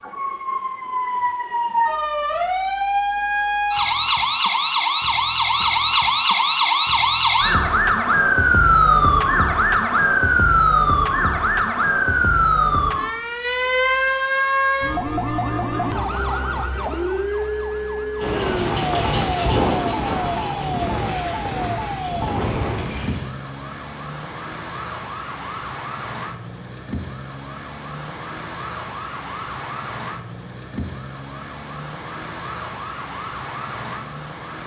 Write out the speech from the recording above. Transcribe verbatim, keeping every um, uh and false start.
(no speech)